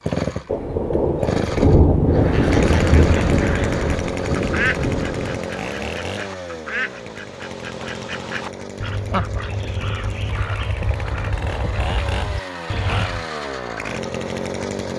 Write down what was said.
(no speech)